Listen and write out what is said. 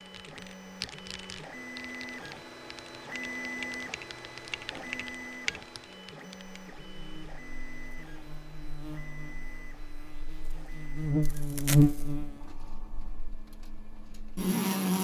(no speech)